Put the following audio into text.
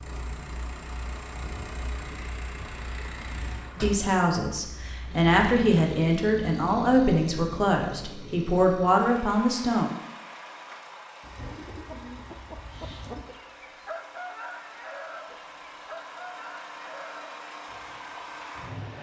these houses, and after he had entered and all openings were closed, he poured water upon the stone.